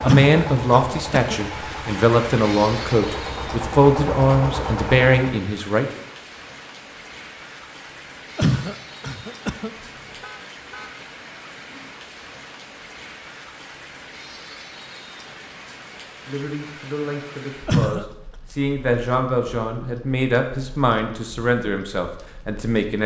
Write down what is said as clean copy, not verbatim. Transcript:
A man of lofty stature, enveloped in a long coat, with folded arms, and bearing in his right liberty to the length of its claws, seeing that Jean Valjean had made up his mind to surrender himself, and to make an